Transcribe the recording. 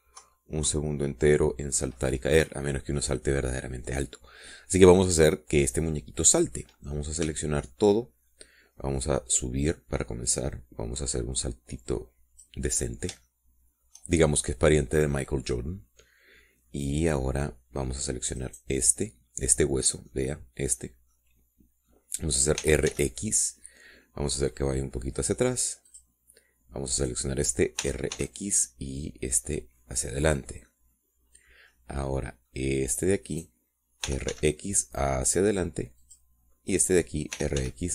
un segundo entero en saltar y caer, a menos que uno salte verdaderamente alto. Así que vamos a hacer que este muñequito salte. Vamos a seleccionar todo. Vamos a subir para comenzar. Vamos a hacer un saltito decente. Digamos que es pariente de Michael Jordan. Y ahora vamos a seleccionar este hueso. Vea, este. Vamos a hacer RX. Vamos a hacer que vaya un poquito hacia atrás. Vamos a seleccionar este RX y este hacia adelante. Ahora este de aquí, RX hacia adelante. Y este de aquí, RX